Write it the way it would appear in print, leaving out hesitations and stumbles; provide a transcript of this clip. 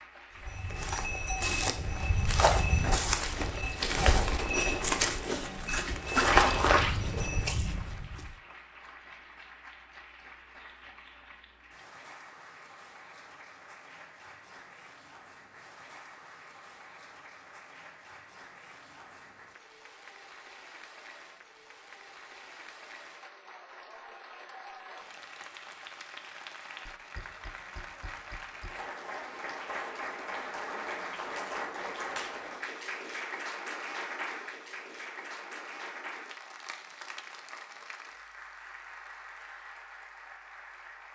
(no speech)